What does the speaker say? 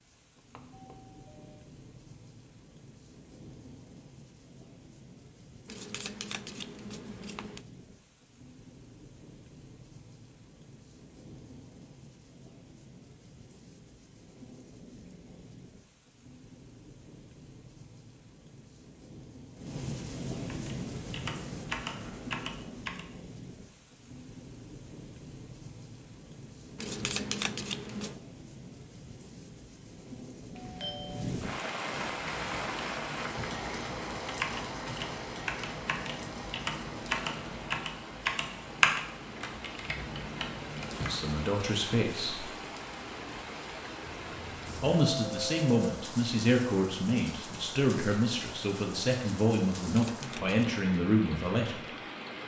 My daughter's face. Almost at the same moment, Mrs. Eyrecourt's maid disturbed her mistress over the second volume of the novel by entering the room with a letter.